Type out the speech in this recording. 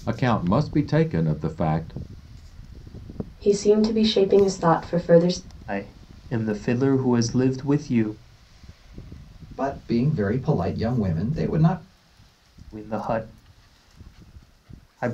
Account must be taken of the fact. He seemed to be shaping his thought for further. I am the fiddler who has lived with you. But being very polite young women, they would not. In the hut.